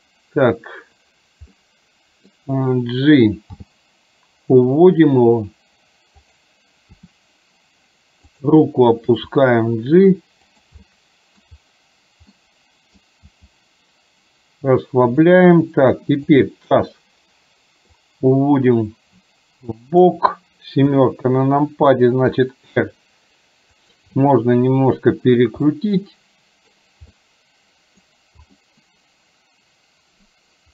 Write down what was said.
Так, G. Уводим его. Руку опускаем G. Расслабляем. Так, теперь таз уводим в бок. Семерка на нампаде, значит R. Можно немножко перекрутить.